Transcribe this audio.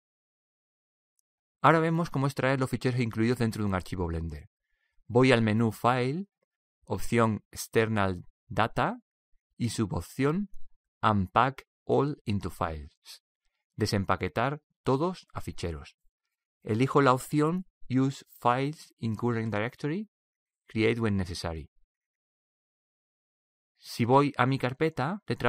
Ahora vemos cómo extraer los ficheros incluidos dentro de un archivo Blender. Voy al menú File, opción External Data y subopción Unpack All into Files. Desempaquetar todos a ficheros. Elijo la opción Use Files in Current Directory, Create when necessary. Si voy a mi carpeta de trabajo,